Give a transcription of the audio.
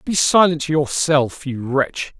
Be silent yourself, you wretch.